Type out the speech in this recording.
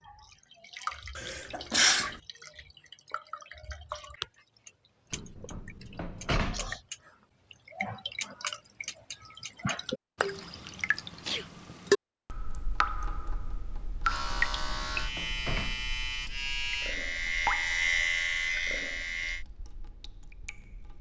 (no speech)